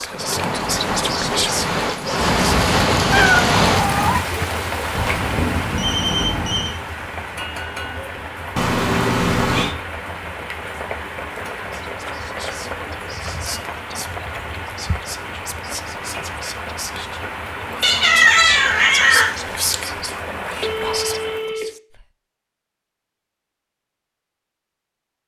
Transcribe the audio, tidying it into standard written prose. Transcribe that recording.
(no speech)